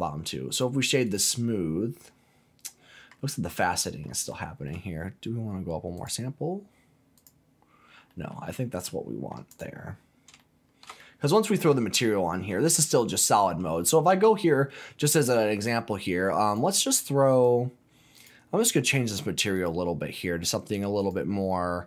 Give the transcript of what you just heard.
bottom two. So if we shade the smooth, looks like the faceting is still happening here. Do we want to go up one more sample? No, I think that's what we want there. Because once we throw the material on here, this is still just solid mode. So if I go here, just as an example here, let's just throw, I'm just going to change this material a little bit here to something a little bit more